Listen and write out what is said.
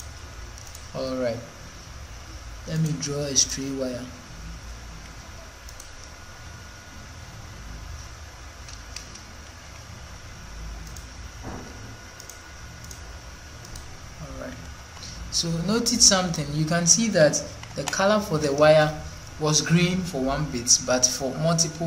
Alright, let me draw a stray wire. Alright, so notice something. You can see that the color for the wire was green for one bit, but for multiple